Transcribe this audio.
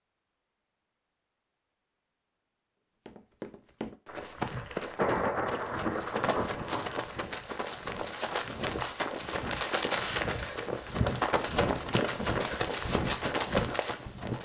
(no speech)